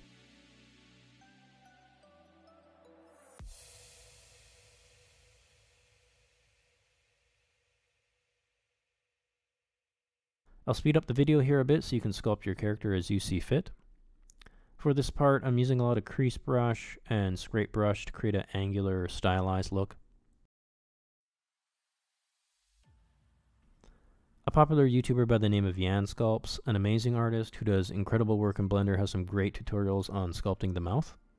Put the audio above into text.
I'll speed up the video here a bit so you can sculpt your character as you see fit. For this part, I'm using a lot of crease brush and scrape brush to create an angular, stylized look. A popular YouTuber by the name of YanSculpts, an amazing artist who does incredible work in Blender, has some great tutorials on sculpting the mouth.